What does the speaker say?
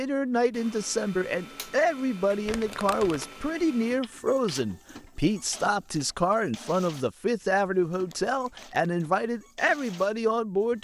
Winter night in December, and everybody in the car was pretty near frozen. Pete stopped his car in front of the Fifth Avenue Hotel and invited everybody on board